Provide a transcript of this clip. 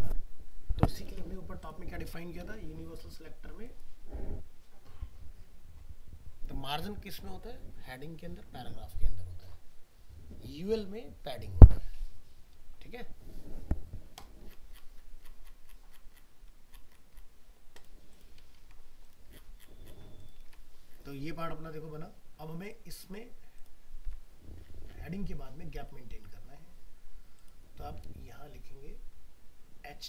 तो इसी के लिए हमने ऊपर टॉप में क्या डिफाइन किया था यूनिवर्सल सिलेक्टर में, तो मार्जिन किस में होता है, हेडिंग के अंदर, पैराग्राफ के अंदर होता है, यूएल में पैडिंग होता है, ठीक है। तो ये पार्ट अपना देखो बना। अब हमें इसमें हेडिंग के बाद में गैप मेंटेन करना है, तो आप यहाँ लिखेंगे